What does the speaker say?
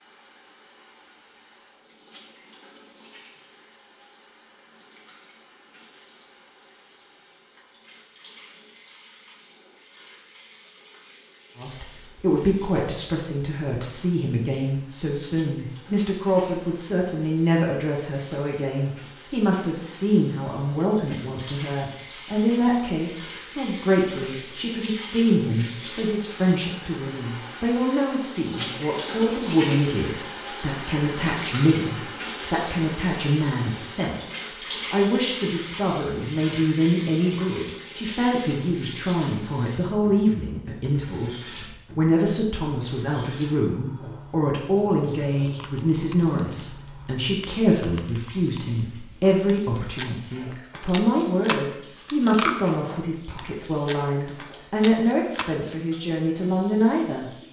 It would be quite distressing to her to see him again so soon. Mr. Crawford would certainly never address her so again. He must have seen how unwelcome it was to her, and in that case, how gratefully she could esteem him for his friendship to women. They will now see what sort of woman it is that can attach me, that can attach a man of sense. I wish the discovery may do them any good. She fancied he was trying for it the whole evening at intervals. Whenever Sir Thomas was out of the room, or at all engaged with Mrs. Norris, and she carefully refused him every opportunity. Upon my word, he must have gone off with his pockets well lined, and at no expense for his journey to London either.